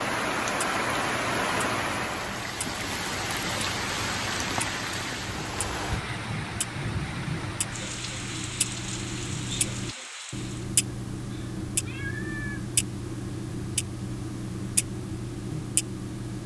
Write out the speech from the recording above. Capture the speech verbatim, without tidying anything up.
(no speech)